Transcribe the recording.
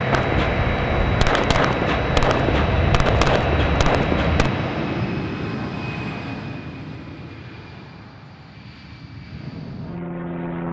(no speech)